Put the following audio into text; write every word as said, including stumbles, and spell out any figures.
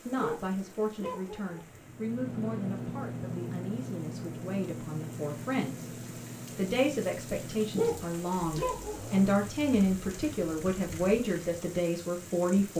not, by his fortunate return, removed more than a part of the uneasiness which weighed upon the four friends. The days of expectation are long, and D'Artagnan in particular would have wagered that the days were forty-four.